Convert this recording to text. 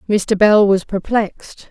Mr. Bell was perplexed.